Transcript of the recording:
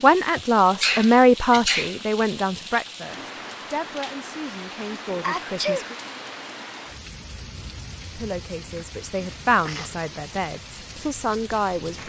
When at last, a merry party, they went down to breakfast, Deborah and Susan came forward with Christmas pillowcases which they had found beside their beds. Little son Guy was